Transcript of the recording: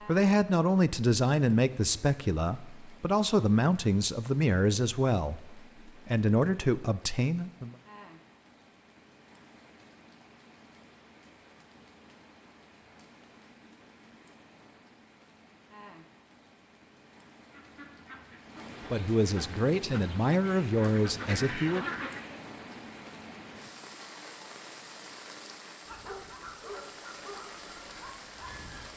For they had not only to design and make the specula, but also the mountings of the mirrors as well. And in order to obtain but who is as great an admirer of yours as if he were...